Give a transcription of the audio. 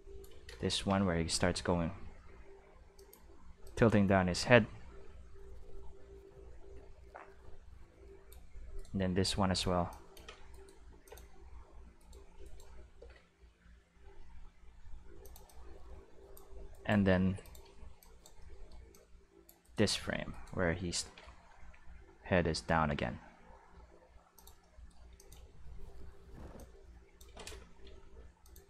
This one where he starts going, tilting down his head. And then this one as well. And then this frame where his head is down again.